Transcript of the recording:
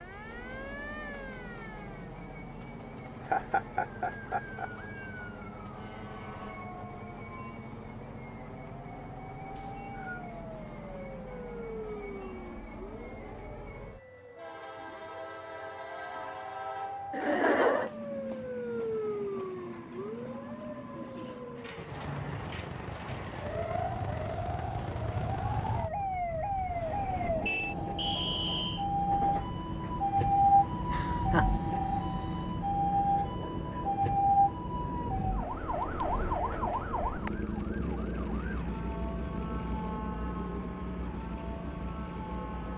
(no speech)